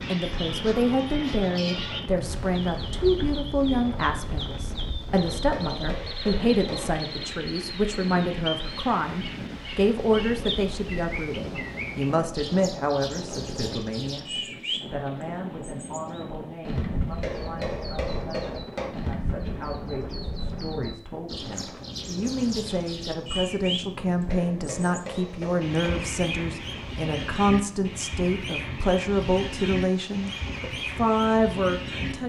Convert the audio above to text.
In the place where they had been buried, there sprang up 2 beautiful young aspens, and the stepmother, who hated the sight of the trees, which reminded her of her crime, gave orders that they should be uprooted. You must admit, however, said the bibliomaniac, that a man with an honorable name must find it unpleasant to have such outrageous stories told of him. Do you mean to say that a presidential campaign does not keep your nerve centers in a constant state of pleasurable titillation? 5 or 10